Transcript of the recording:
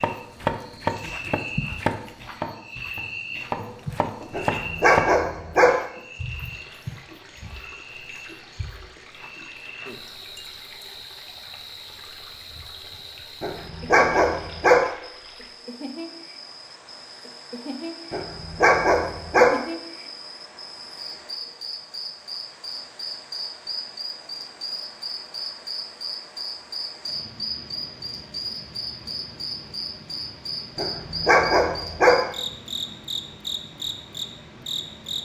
(no speech)